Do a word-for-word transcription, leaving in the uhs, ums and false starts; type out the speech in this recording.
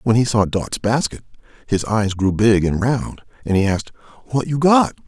When he saw Dot's basket, his eyes grew big and round, and he asked, "What you got?"